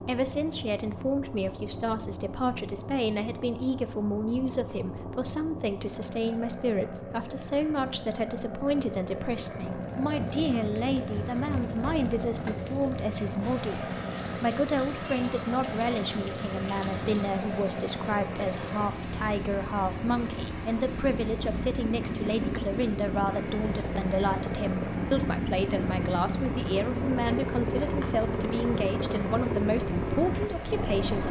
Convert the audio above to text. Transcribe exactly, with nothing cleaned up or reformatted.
Ever since she had informed me of Eustace's departure to Spain, I had been eager for more news of him, for something to sustain my spirits, after so much that had disappointed and depressed me. "My dear lady, the man's mind is as deformed as his body." My good old friend did not relish meeting a man at dinner who was described as half tiger, half monkey, and the privilege of sitting next to Lady Clorinda rather daunted than delighted him. I filled my plate and my glass with the air of a man who considered himself to be engaged in one of the most important occupations